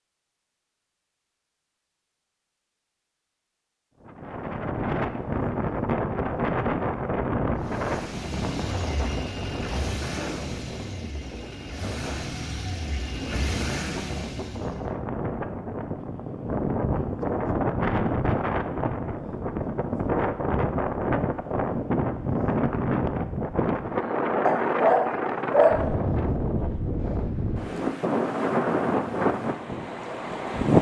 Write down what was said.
(no speech)